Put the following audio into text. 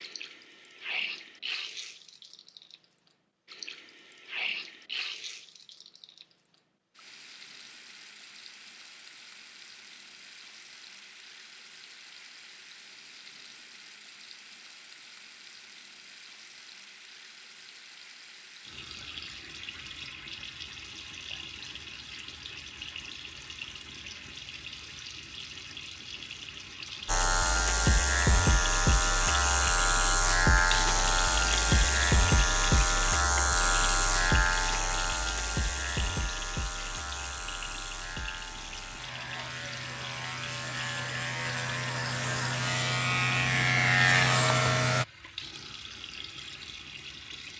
(no speech)